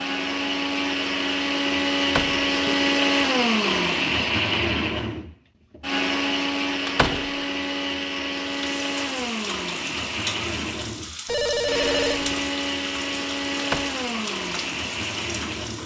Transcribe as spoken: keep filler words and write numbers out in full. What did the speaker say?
(no speech)